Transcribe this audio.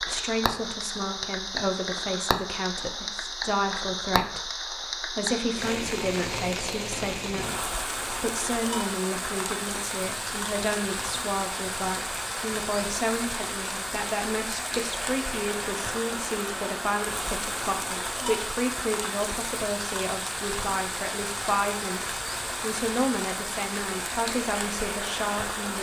strange sort of smile came over the face of the Count at this direful threat. As if he fancied in that face he was safe enough. But Sir Norman luckily did not see it, and heard only the suave reply from the boy so intently that most discreet youth was soon seized with a violent fit of coughing, which precluded all possibility of reply for at least 5 minutes. And Sir Norman at the same moment felt his own receive a sharp and